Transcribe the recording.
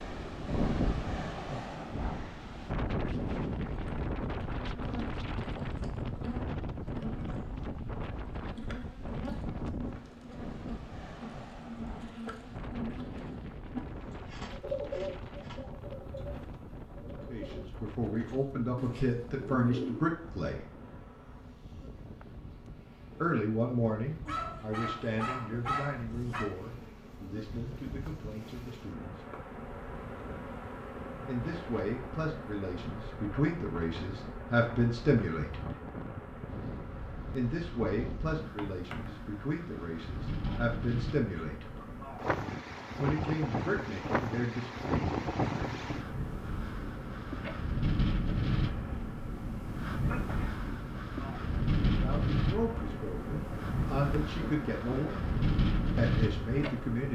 Before we opened up a pit that furnished brick clay. Early one morning, I was standing near the dining room door, listening to the complaints of the students. In this way, pleasant relations between the races have been stimulated. In this way, pleasant relations between the races have been stimulated. When it came to brickmaking, their disputes. Now the smoke was broken on that she could get no work, and this made the community